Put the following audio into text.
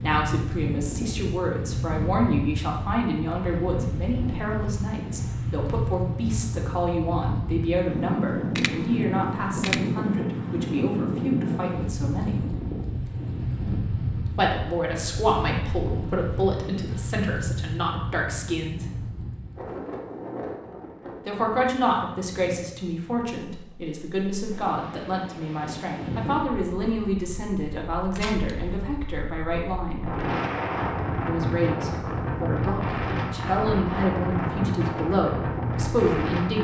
Now said Priamus, cease your words, for I warn you ye shall find in yonder woods many perilous knights. They'll put forth beasts to call you on, they be out of number, and ye are not past 700, which be over few to fight with so many. By the Lord, a squaw might put a bullet into the center of such a knot of dark skins. Therefore grudge not if this grace is to me fortuned. It is the goodness of God that lent to me my strength. My father is lineally descended of Alexander and of Hector by right line. I was raised but a rock, which Helen had one of the fugitives below, exposed the indignant